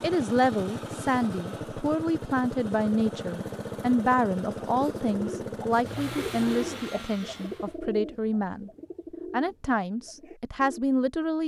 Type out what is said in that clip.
It is level, sandy, poorly planted by nature, and barren of all things likely to enlist the attention of predatory man. And at times, it has been literally